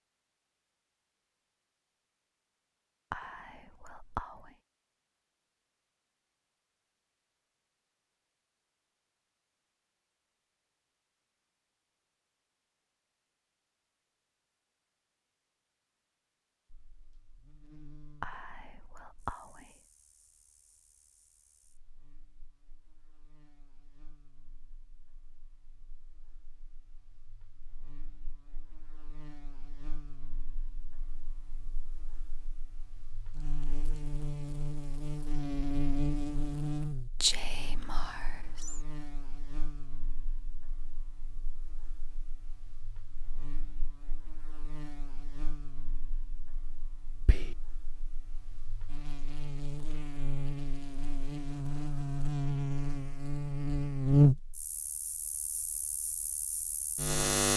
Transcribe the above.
I will always